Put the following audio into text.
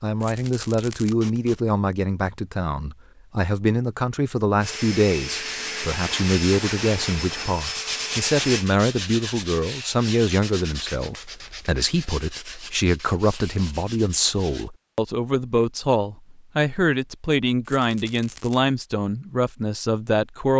I am writing this letter to you immediately on my getting back to town. I have been in the country for the last few days. Perhaps you may be able to guess in which part. He said he had married a beautiful girl, some years younger than himself, and as he put it, she had corrupted him body and soul. Over the boat's hull, I heard its plating grind against the limestone roughness of that coral